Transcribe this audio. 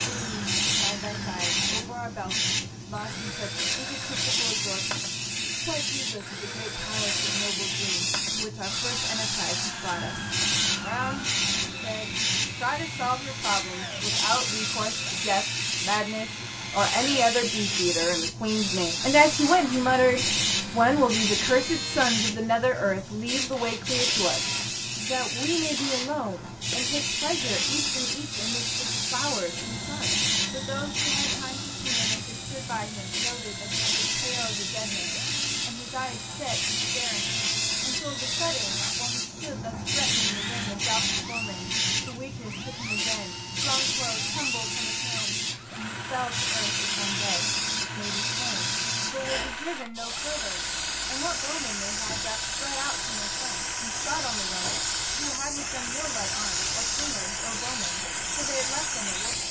side by side over our belt. Last and stretch. Take a kick the forward growth. Quite useless is the great power of the noble dream, which our first enterprise has brought us. Brown said, try to solve your problems without recourse to death, madness, or any other beefeater in the Queen's name. And as he went, he muttered, when will these accursed sons of the nether earth leave the way clear to us, that we may be alone, and take pleasure each amidst the flowers and sun? But those who had time to see him as they stood by him noted that he was pale as a dead man, and his eyes set and staring, until of a sudden, while he stood thus threatening the ring of Doubtful Foeman, the weakness took him again, strong clothes tumbled from his hands, and he fell to earth as one dead, maybe slain, but was driven no further. And what bowman they had that spread out from their front, and shot on the road, who had with them warlike arms, or slingers, or bowmen, for they had left them a